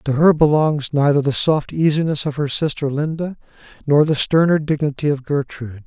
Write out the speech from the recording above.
To her belongs neither the soft easiness of her sister Linda, nor the sterner dignity of Gertrude.